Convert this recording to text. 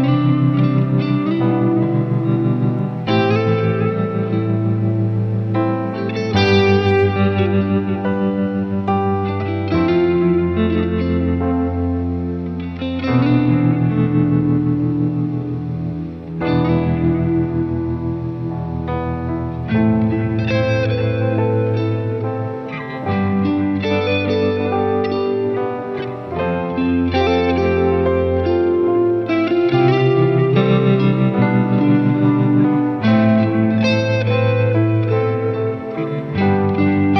(no speech)